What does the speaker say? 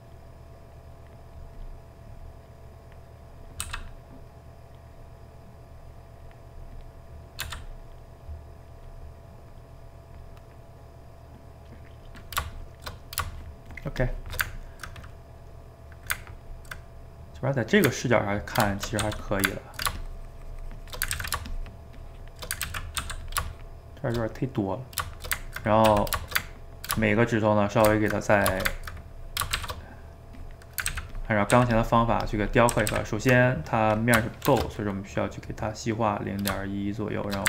OK， 主要在这个视角上看，其实还可以了。这儿有点忒多了，然后每个指头呢，稍微给它再按照刚才的方法去给雕刻一下。首先它面是不够，所以说我们需要去给它细化0.1左右，然后